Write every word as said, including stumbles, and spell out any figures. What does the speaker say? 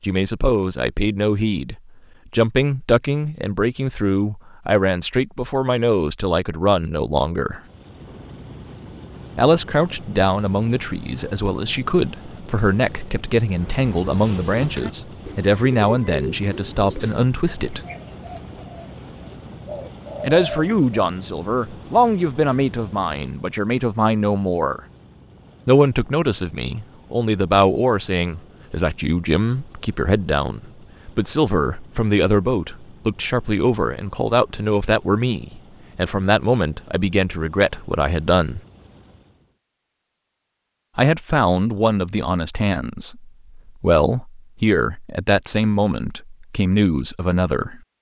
You may suppose I paid no heed. Jumping, ducking, and breaking through, I ran straight before my nose till I could run no longer. Alice crouched down among the trees as well as she could, for her neck kept getting entangled among the branches, and every now and then she had to stop and untwist it. And as for you, John Silver, long you've been a mate of mine, but you're mate of mine no more. No one took notice of me, only the bow oar saying, "Is that you, Jim? Keep your head down." But Silver, from the other boat, looked sharply over and called out to know if that were me, and from that moment I began to regret what I had done. I had found one of the honest hands. Well, here, at that same moment, came news of another.